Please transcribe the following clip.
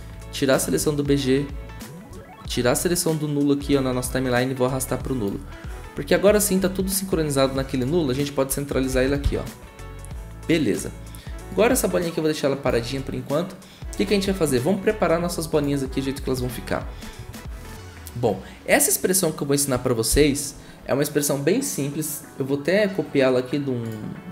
tirar a seleção do BG, tirar a seleção do nulo aqui ó, na nossa timeline e vou arrastar para o nulo. Porque agora sim tá tudo sincronizado naquele nulo, a gente pode centralizar ele aqui, ó. Beleza. Agora essa bolinha aqui eu vou deixar ela paradinha por enquanto. O que a gente vai fazer? Vamos preparar nossas bolinhas aqui do jeito que elas vão ficar. Bom, essa expressão que eu vou ensinar para vocês é uma expressão bem simples. Eu vou até copiá-la aqui de